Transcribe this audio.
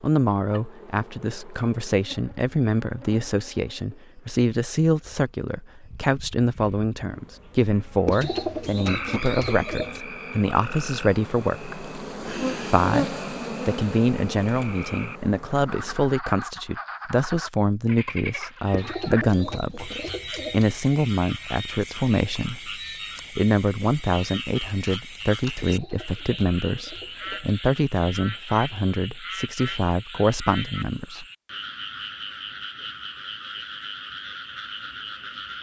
On the morrow after this conversation, every member of the association received a sealed circular couched in the following terms: Given 4, the name Keeper of Records, and the office is ready for work. 5, they convene a general meeting, and the club is fully constituted. Thus was formed the nucleus of the Gun Club. In a single month after its formation, it numbered 1,833 effective members and 30,565 corresponding members.